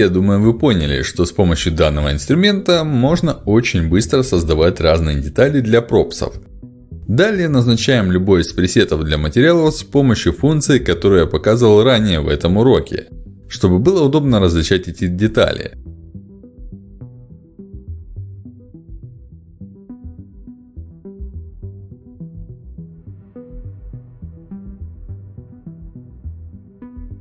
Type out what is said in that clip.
Я думаю, вы поняли, что с помощью данного инструмента можно очень быстро создавать разные детали для пропсов. Далее назначаем любой из пресетов для материалов с помощью функции, которую я показывал ранее в этом уроке, чтобы было удобно различать эти детали.